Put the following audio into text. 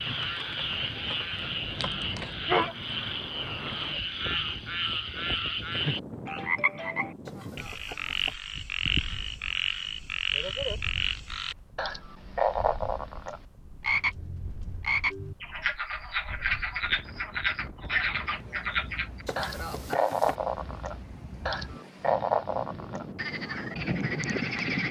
(no speech)